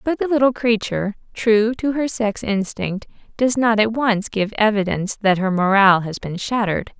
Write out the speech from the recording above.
But the little creature, true to her sex instinct, does not at once give evidence that her morale has been shattered.